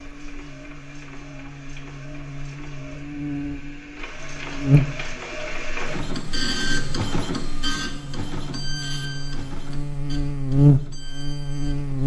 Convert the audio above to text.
(no speech)